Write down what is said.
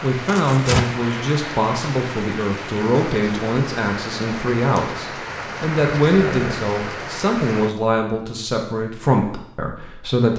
We found that it was just possible for the Earth to rotate on its axis in 3 hours, and that when it did so, something was liable to separate from it, so that